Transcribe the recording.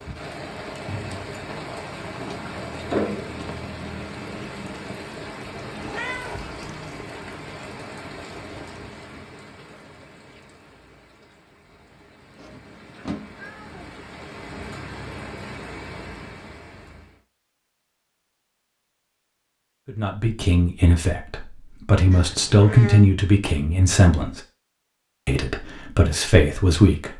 Could not be king in effect, but he must still continue to be king in semblance. He hated, but his faith was weak.